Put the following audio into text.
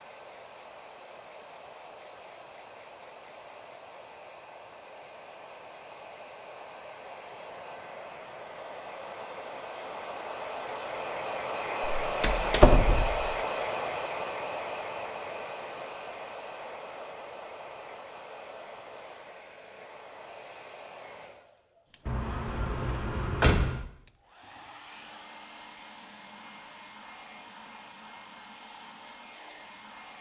(no speech)